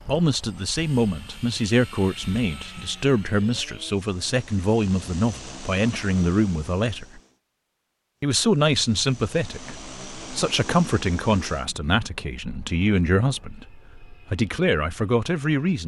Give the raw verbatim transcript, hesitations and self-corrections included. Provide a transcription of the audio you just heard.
Almost at the same moment, Missus Eyrecourt's maid disturbed her mistress over the second volume of the novel by entering the room with a letter. He was so nice and sympathetic. Such a comforting contrast on that occasion to you and your husband. I declare I forgot every reason